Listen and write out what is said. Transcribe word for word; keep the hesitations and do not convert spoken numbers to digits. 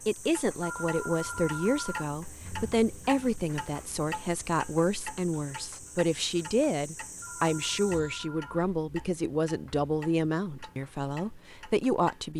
It isn't like what it was thirty years ago, but then everything of that sort has got worse and worse. But if she did, I'm sure she would grumble because it wasn't double the amount, dear fellow, that you ought to be